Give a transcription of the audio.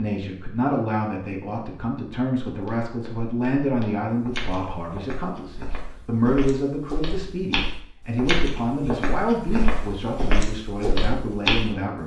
Asia could not allow that they ought to come to terms with the rascals who had landed on the island with Bob Harvey's accomplices, the murderers of the crew of the Speedy, and he looked upon them as wild beasts which ought to be destroyed without delay and without